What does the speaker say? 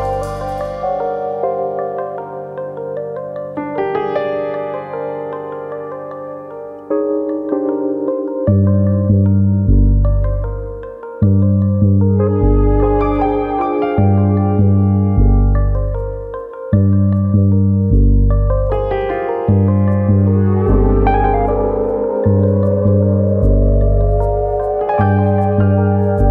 (no speech)